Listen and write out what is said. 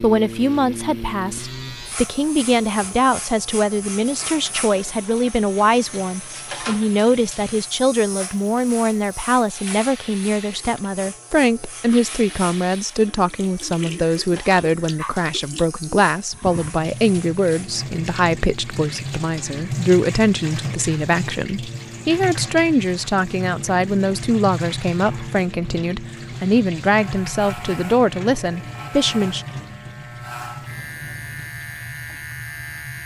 But when a few months had passed, the king began to have doubts as to whether the minister's choice had really been a wise one, and he noticed that his children lived more and more in their palace and never came near their stepmother. Frank and his 3 comrades stood talking with some of those who had gathered when the crash of broken glass, followed by angry words in the high-pitched voice of the miser, drew attention to the scene of action. He heard strangers talking outside when those 2 loggers came up, Frank continued, and even dragged himself to the door to listen. Fisherman